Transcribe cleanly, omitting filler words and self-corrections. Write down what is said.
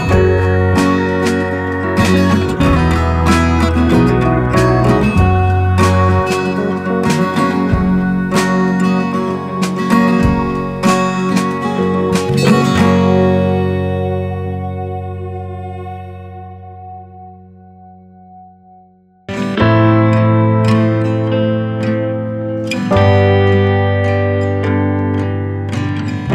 (no speech)